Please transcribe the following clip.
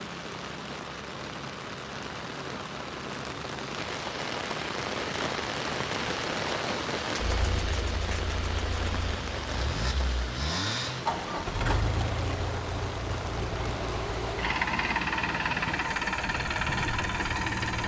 (no speech)